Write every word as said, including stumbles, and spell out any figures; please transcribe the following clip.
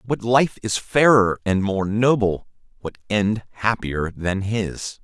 What life is fairer and more noble? What end happier than his?